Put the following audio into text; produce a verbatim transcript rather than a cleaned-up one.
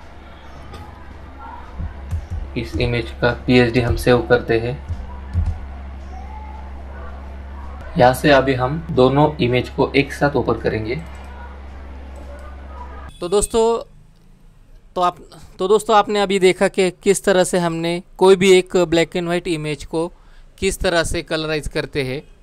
इस इमेज का पीएचडी हम सेव करते हैं। यहाँ से अभी हम दोनों इमेज को एक साथ ओपन करेंगे। तो दोस्तों तो आप तो दोस्तों आपने अभी देखा कि किस तरह से हमने कोई भी एक ब्लैक एंड वाइट इमेज को किस तरह से कलराइज करते हैं।